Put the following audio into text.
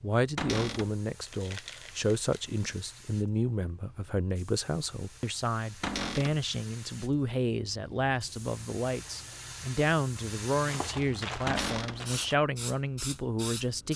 Why did the old woman next door show such interest in the new member of her neighbor's household? Their side, vanishing into blue haze at last above the lights, and down to the roaring tiers of platforms and the shouting running people who were gesticulating